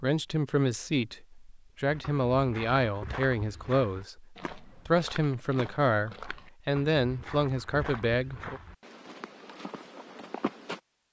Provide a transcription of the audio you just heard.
wrenched him from his seat, dragged him along the aisle tearing his clothes, thrust him from the car, and then flung his carpet bag